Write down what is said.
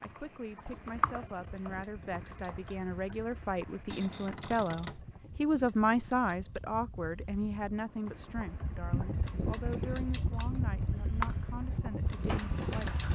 I quickly picked myself up, and rather vexed, I began a regular fight with the insolent fellow. He was of my size, but awkward, and he had nothing but strength, darling, although during this long night you have not condescended to give me slight